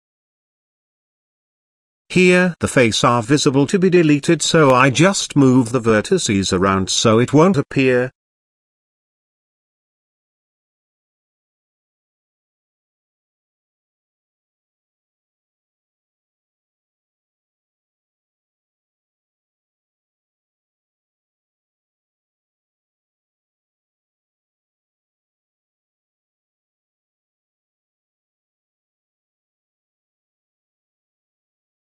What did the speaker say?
Here the face are visible to be deleted, so I just move the vertices around so it won't appear.